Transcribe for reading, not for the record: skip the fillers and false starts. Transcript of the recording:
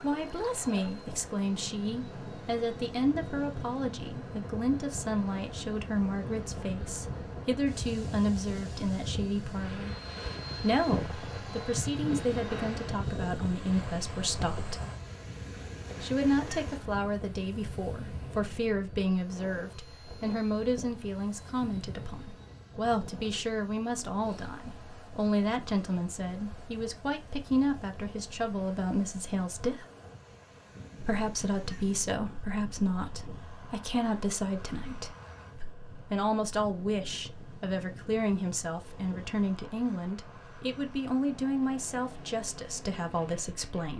"Why, bless me!" exclaimed she, as at the end of her apology a glint of sunlight showed her Margaret's face, hitherto unobserved in that shady parlor. No! The proceedings they had begun to talk about on the inquest were stopped. She would not take the flower the day before, for fear of being observed, and her motives and feelings commented upon. "Well, to be sure, we must all die. Only that gentleman said he was quite picking up after his trouble about Mrs. Hale's death." "Perhaps it ought to be so, perhaps not. I cannot decide tonight." And almost all wish of ever clearing himself and returning to England, it would be only doing myself justice to have all this explained.